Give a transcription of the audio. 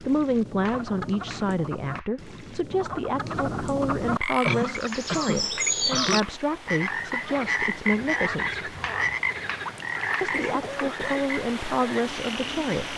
The moving flags on each side of the actor suggest the actual color and progress of the chariot, and abstractly suggest its magnificence. The actual color and progress of the chariot,